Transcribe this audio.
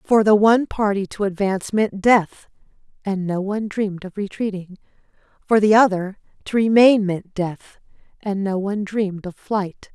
for the one party to advance meant death, and no one dreamed of retreating. For the other, to remain meant death, and no one dreamed of flight.